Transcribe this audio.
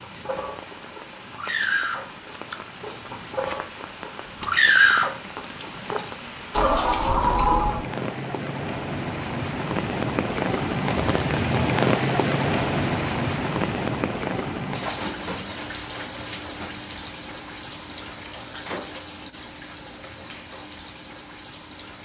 (no speech)